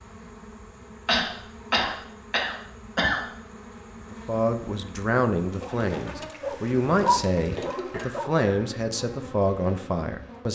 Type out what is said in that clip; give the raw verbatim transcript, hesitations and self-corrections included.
The fog was drowning the flames, or you might say that the flames had set the fog on fire.